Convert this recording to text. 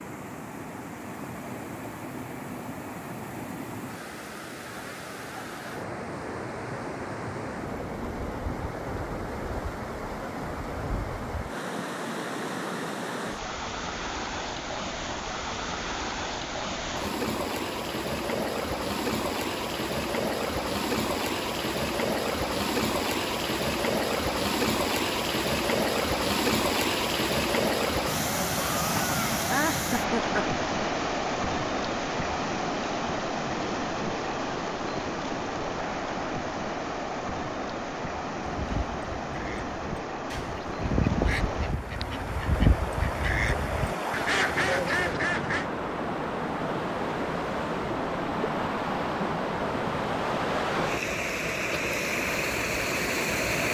(no speech)